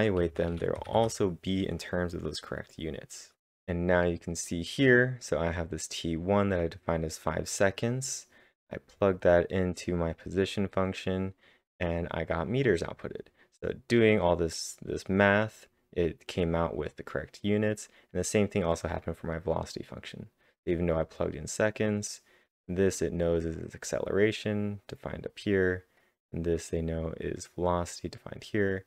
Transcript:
evaluate them, there will also be in terms of those correct units. And now you can see here, so I have this t1 that I defined as 5 seconds. I plug that into my position function and I got meters outputted. So doing all this math, it came out with the correct units. And the same thing also happened for my velocity function. Even though I plugged in seconds, this it knows is its acceleration defined up here. And this they know is velocity defined here.